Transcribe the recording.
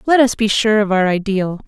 Let us be sure of our ideal.